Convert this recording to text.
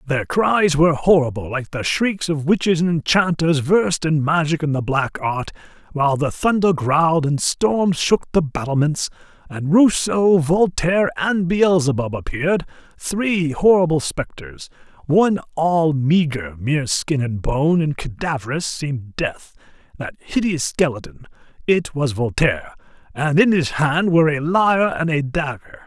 Their cries were horrible, like the shrieks of witches and enchanters versed in magic and the black art, while the thunder growled and storms shook the battlements, and Rousseau, Voltaire, and Beelzebub appeared, 3 horrible spectres. One all meagre, mere skin and bone, and cadaverous seemed death. That hideous skeleton, it was Voltaire, and in his hand were a lyre and a dagger.